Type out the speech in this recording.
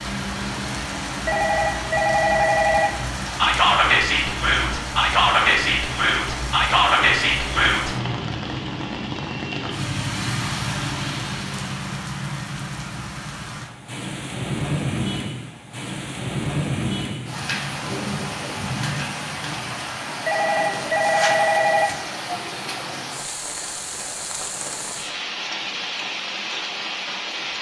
(no speech)